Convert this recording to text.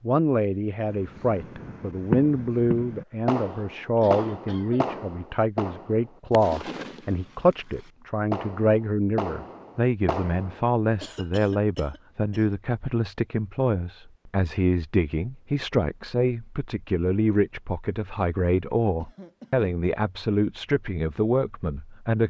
One lady had a fright, for the wind blew the end of her shawl within reach of a tiger's great claw, and he clutched it, trying to drag her nearer. They give the men far less for their labour than do the capitalistic employers. As he is digging, he strikes a particularly rich pocket of high-grade ore, telling the absolute stripping of the workman, and a